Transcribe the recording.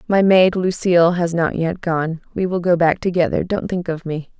My maid, Lucille, has not yet gone. We will go back together. Don't think of me.